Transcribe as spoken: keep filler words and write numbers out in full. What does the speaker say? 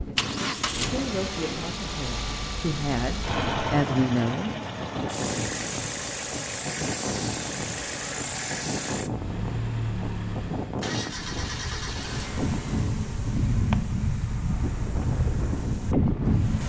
Philadelphia Apothecary, who had, as we know,